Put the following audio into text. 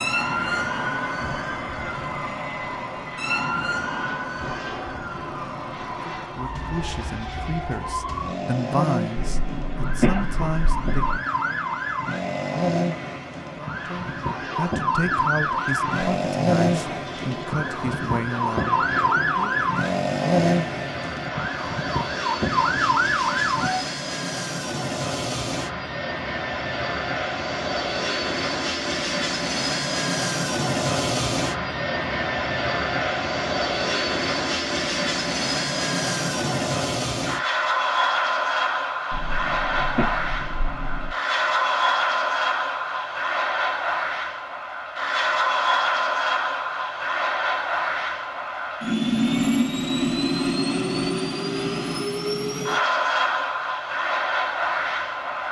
With bushes and creepers and vines that sometimes had to take out his pocket knife and cut his way along.